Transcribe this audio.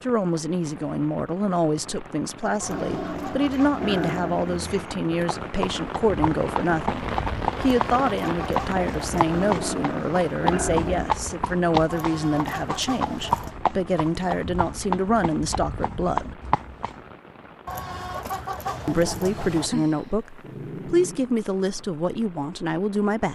Jerome was an easygoing mortal and always took things placidly, but he did not mean to have all those 15 years of patient courting go for nothing. He had thought Anne would get tired of saying no sooner or later and say yes, if for no other reason than to have a change, but getting tired did not seem to run in the Stockard blood. Briskly producing her notebook, "Please give me the list of what you want and I will do my best."